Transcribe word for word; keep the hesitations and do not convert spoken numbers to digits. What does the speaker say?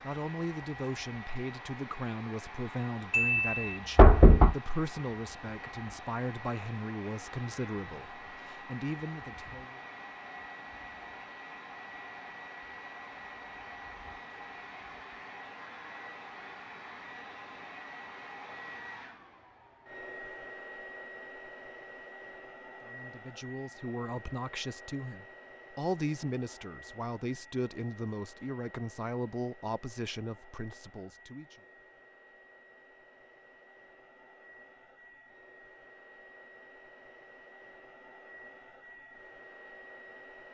Not only the devotion paid to the crown was profound during that age, the personal respect inspired by Henry was considerable, and even the terror individuals who were obnoxious to him. All these ministers, while they stood in the most irreconcilable opposition of principles to each other,